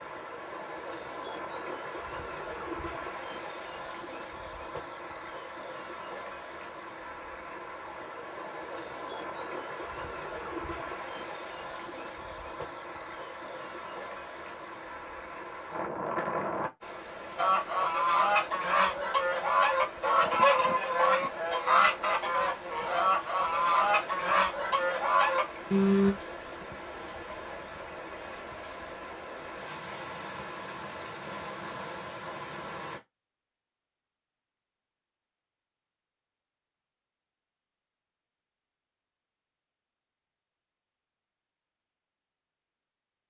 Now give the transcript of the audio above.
(no speech)